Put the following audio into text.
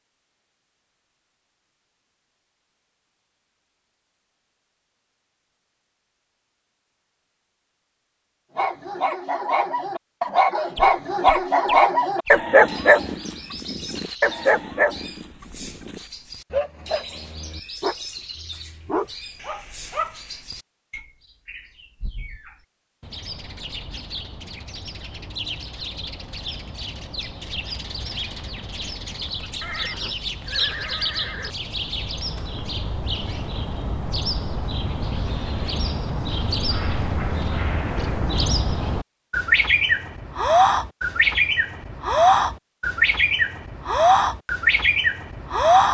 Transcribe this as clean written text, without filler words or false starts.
(no speech)